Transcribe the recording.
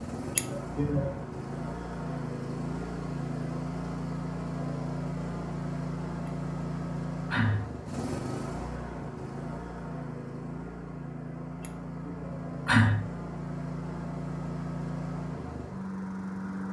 (no speech)